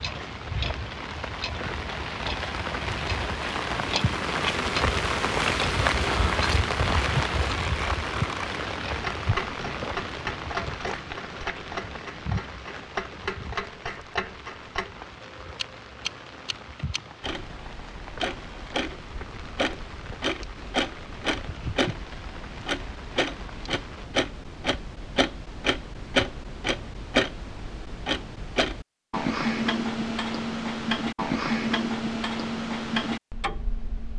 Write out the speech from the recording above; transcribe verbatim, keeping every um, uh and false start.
(no speech)